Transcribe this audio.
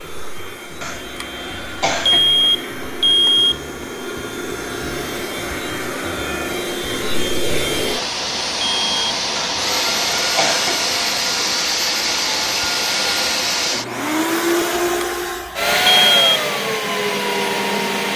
(no speech)